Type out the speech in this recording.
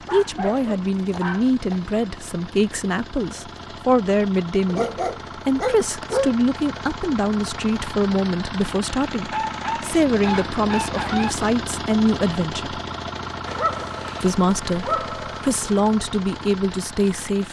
Each boy had been given meat and bread, some cakes and apples for their midday meal, and Chris stood looking up and down the street for a moment before starting, savoring the promise of new sights and new adventure. His master, Chris longed to be able to stay safe